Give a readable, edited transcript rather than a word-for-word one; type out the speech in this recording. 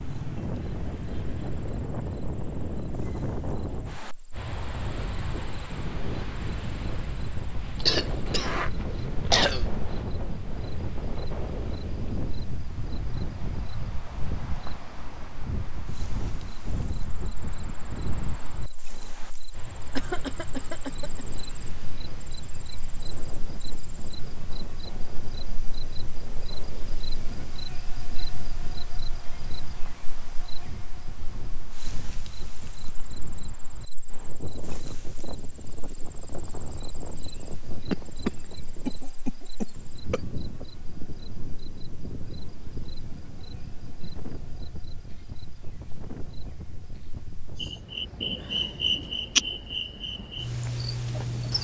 (no speech)